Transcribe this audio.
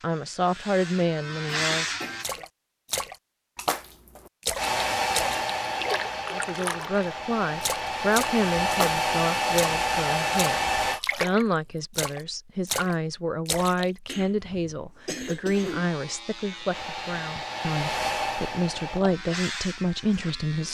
I'm a soft-hearted man, Mini yells. With his older brother Clyde, Ralph Hammons had dark red curly hair. And unlike his brothers, his eyes were a wide, candid hazel, a green iris thickly flecked with brown. But Mr. Blake doesn't take much interest in his